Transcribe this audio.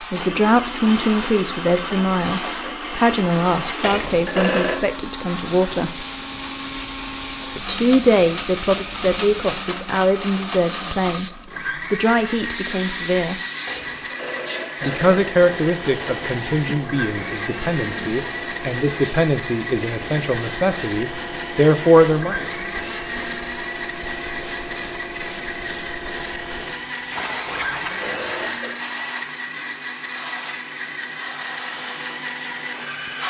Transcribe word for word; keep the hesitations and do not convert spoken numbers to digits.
As the drought seemed to increase with every mile, Paganel asked Thalcave when he expected to come to water. For two days they plodded steadily across this arid and deserted plain. The dry heat became severe. Because a characteristic of contingent beings is dependency, and this dependency is an essential necessity, therefore there must